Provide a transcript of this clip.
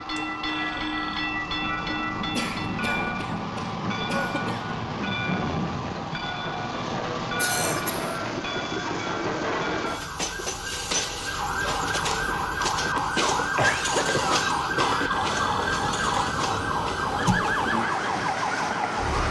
(no speech)